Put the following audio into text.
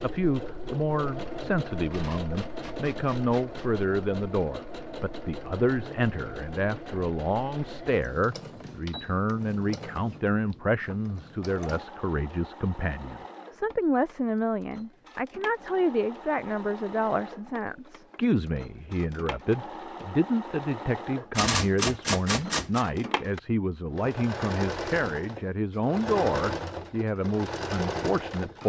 A few, the more sensitive among them, may come no further than the door, but the others enter, and after a long stare return and recount their impressions to their less courageous companions. Something less than 1 million. I cannot tell you the exact numbers of dollars and cents. Excuse me, he interrupted. Didn't the detective come here this morning night as he was alighting from his carriage at his own door? He had a most unfortunate